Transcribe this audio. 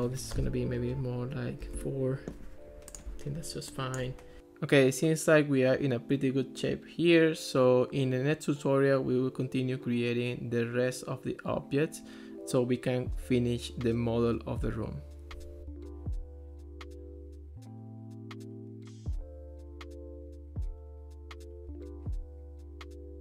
Oh, this is gonna be maybe more like 4. I think that's just fine. Okay, it seems like we are in a pretty good shape here. So in the next tutorial, we will continue creating the rest of the objects so we can finish the model of the room.